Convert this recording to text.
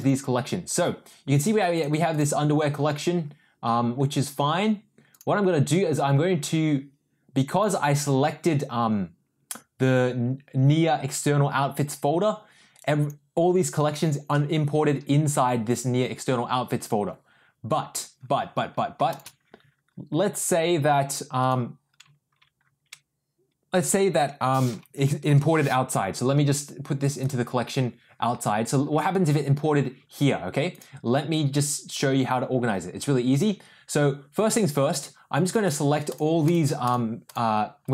these collections. So you can see we have this underwear collection, which is fine. What I'm going to do is I'm going to, because I selected the Nia external outfits folder, all these collections are imported inside this Nia external outfits folder. But let's say that it imported outside. So let me just put this into the collection outside. So what happens if it imported here, okay? Let me just show you how to organize it. It's really easy. So first things first, I'm just going to select all these